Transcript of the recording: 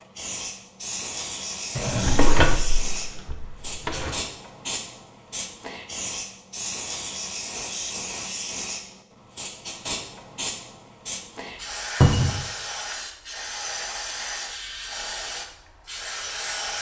(no speech)